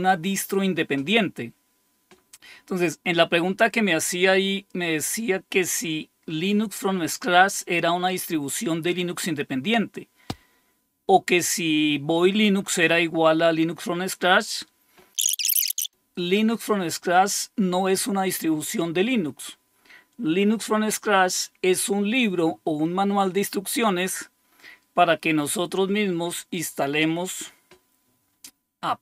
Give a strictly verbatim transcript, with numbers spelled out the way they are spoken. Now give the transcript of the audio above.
una distro independiente. Entonces, en la pregunta que me hacía ahí, me decía que si Linux from Scratch era una distribución de Linux independiente, o que si Voy Linux era igual a Linux from Scratch. Linux from Scratch no es una distribución de Linux. Linux from Scratch es un libro o un manual de instrucciones para que nosotros mismos instalemos app.